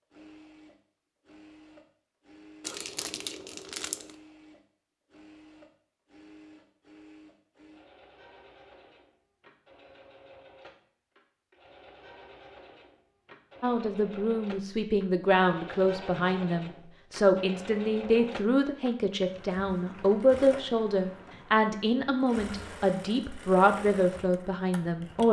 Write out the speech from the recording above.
Sound of the broom sweeping the ground close behind them, so instantly they threw the handkerchief down over their shoulder, and in a moment a deep broad river flowed behind them,